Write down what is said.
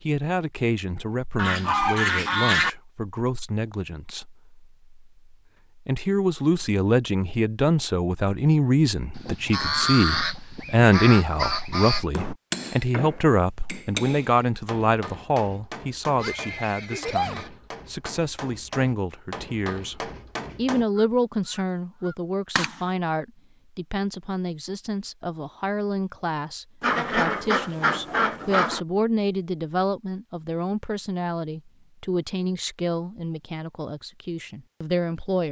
He had had occasion to reprimand this waiter at lunch for gross negligence, and here was Lucy alleging he had done so without any reason that she could see, and anyhow, roughly. And he helped her up, and when they got into the light of the hall, he saw that she had, this time, successfully strangled her tears. Even a liberal concern with the works of fine art depends upon the existence of a hireling class of practitioners who have subordinated the development of their own personality to attaining skill in mechanical execution of their employer.